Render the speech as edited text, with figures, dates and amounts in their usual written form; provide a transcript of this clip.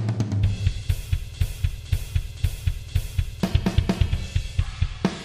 (no speech)